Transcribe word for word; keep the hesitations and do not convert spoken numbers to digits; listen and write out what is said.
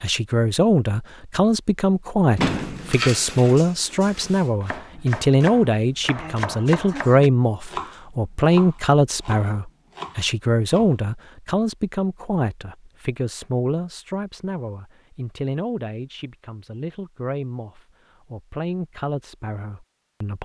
As she grows older, colours become quieter, figures smaller, stripes narrower, until in old age she becomes a little grey moth or plain coloured sparrow. As she grows older, colours become quieter, figures smaller, stripes narrower, until in old age she becomes a little grey moth or plain coloured sparrow.